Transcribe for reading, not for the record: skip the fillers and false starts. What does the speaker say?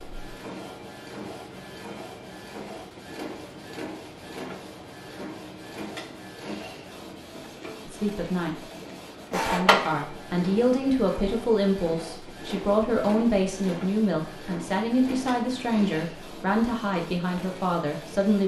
Sleep at night, her tender heart, and yielding to a pitiful impulse, she brought her own basin of new milk, and setting it beside the stranger, ran to hide behind her father, suddenly